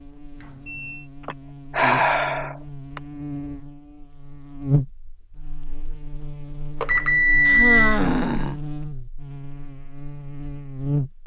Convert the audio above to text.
(no speech)